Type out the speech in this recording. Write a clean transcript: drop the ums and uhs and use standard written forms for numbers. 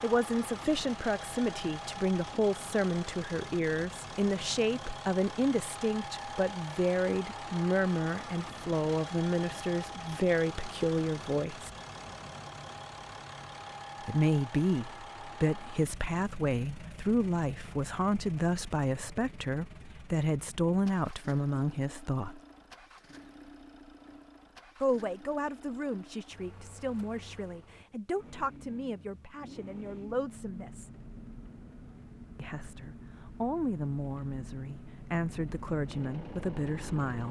It was in sufficient proximity to bring the whole sermon to her ears in the shape of an indistinct but varied murmur and flow of the minister's very peculiar voice. It may be that his pathway through life was haunted thus by a specter that had stolen out from among his thoughts. "Go away, go out of the room," she shrieked, still more shrilly, "and don't talk to me of your passion and your loathsomeness." "Hester, only the more misery," answered the clergyman with a bitter smile.